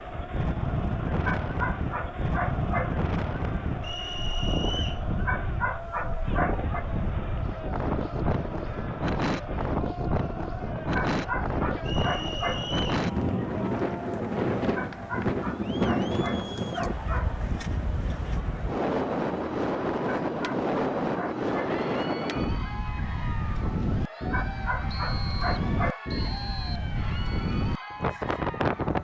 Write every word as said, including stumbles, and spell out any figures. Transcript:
(no speech)